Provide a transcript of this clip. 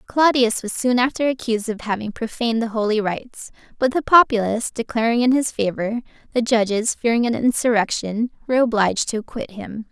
Claudius was soon after accused of having profaned the holy rites, but the populace, declaring in his favor, the judges, fearing an insurrection, were obliged to acquit him.